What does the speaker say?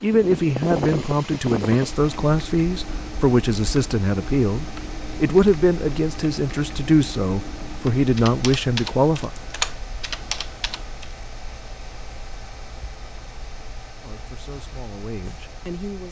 Even if he had been prompted to advance those class fees, for which his assistant had appealed, it would have been against his interest to do so, for he did not wish him to qualify. For so small a wage, and he was